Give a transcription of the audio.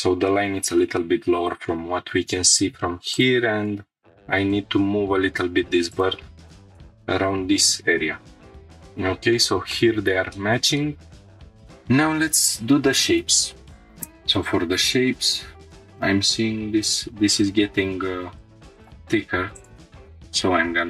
So the line is a little bit lower from what we can see from here, and I need to move a little bit this bird around this area. Okay, so here they are matching. Now let's do the shapes. So for the shapes, I'm seeing this is getting thicker. So I'm gonna